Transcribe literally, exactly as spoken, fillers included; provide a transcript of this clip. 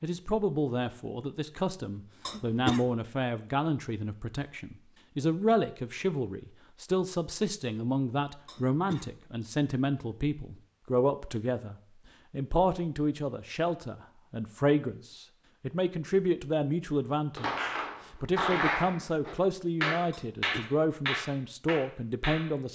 It is probable, therefore, that this custom, though now more an affair of gallantry than of protection, is a relic of chivalry still subsisting among that romantic and sentimental people. Grow up together, imparting to each other shelter and fragrance. It may contribute to their mutual advantage, but if they become so closely united as to grow from the same stalk and depend on the